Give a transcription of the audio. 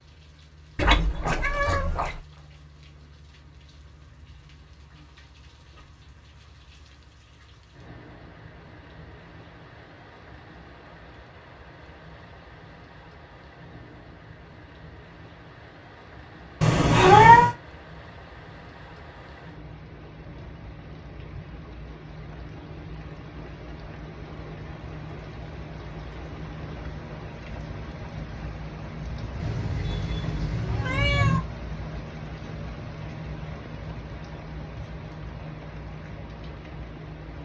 (no speech)